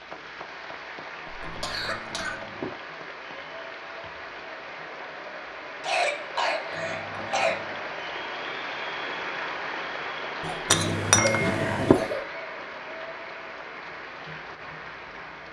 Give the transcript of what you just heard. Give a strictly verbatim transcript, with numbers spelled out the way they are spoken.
(no speech)